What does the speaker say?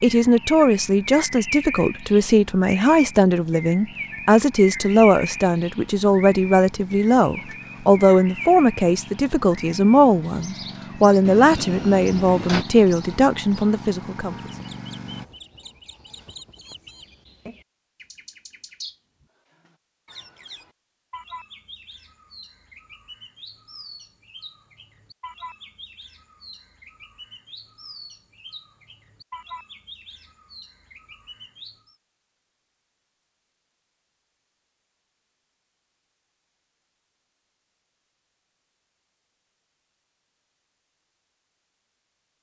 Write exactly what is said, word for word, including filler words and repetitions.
It is notoriously just as difficult to recede from a high standard of living as it is to lower a standard which is already relatively low, although in the former case the difficulty is a moral one, while in the latter it may involve a material deduction from the physical comforts.